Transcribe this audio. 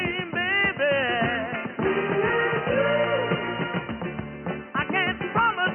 (no speech)